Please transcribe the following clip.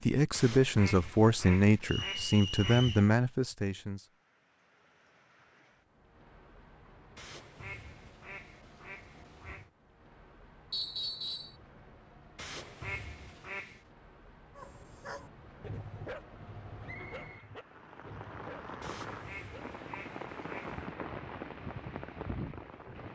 The exhibitions of force in nature seem to them the manifestations